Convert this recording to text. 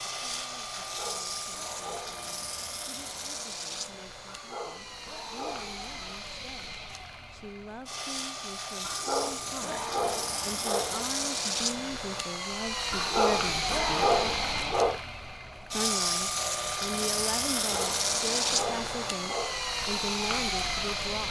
She loved him with her whole heart, and her eyes beamed with the love she dared not speak. Sunrise, and the 11 brothers stood at the castle gate and demanded to be brought